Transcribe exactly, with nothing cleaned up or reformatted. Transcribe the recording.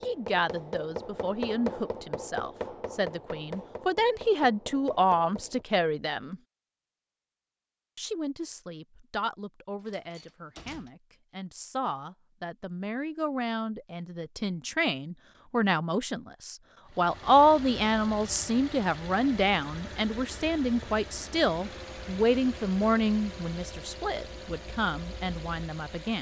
"He gathered those before he unhooked himself," said the Queen, "for then he had two arms to carry them." As she went to sleep Dot looked over the edge of her hammock and saw that the merry-go-round and the tin train were now motionless, while all the animals seemed to have run down and were standing quite still, waiting for the morning when Mister Split would come and wind them up again.